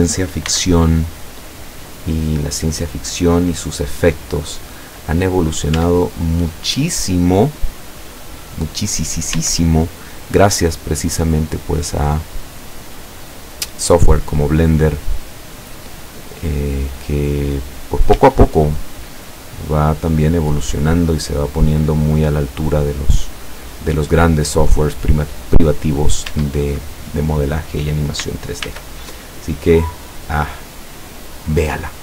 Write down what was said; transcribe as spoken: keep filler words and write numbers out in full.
ciencia ficción y la ciencia ficción y sus efectos han evolucionado muchísimo, muchísimo, gracias precisamente pues a software como Blender, eh, que pues, poco a poco va también evolucionando y se va poniendo muy a la altura de los de los grandes softwares privativos de, de modelaje y animación tres D. Así que ah, véala.